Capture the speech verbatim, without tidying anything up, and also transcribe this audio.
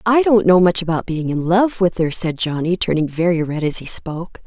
"I don't know much about being in love with her," said Johnny, turning very red as he spoke.